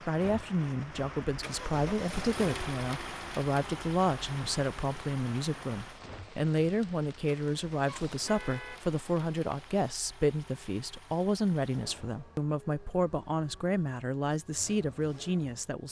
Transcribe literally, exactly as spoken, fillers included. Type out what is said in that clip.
Friday afternoon, John Grabinski's private and particular piano arrived at the lodge and was set up promptly in the music room. And later, when the caterers arrived with the supper for the four hundred odd guests bidden to the feast, all was in readiness for them. In the room of my poor but honest grey matter lies the seed of real genius that will